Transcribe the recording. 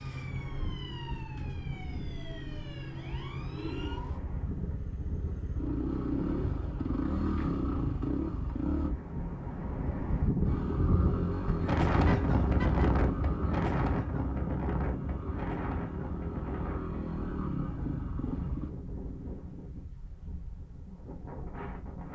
(no speech)